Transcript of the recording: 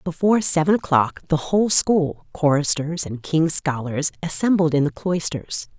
Before 7 o'clock, the whole school, choristers and king's scholars, assembled in the cloisters.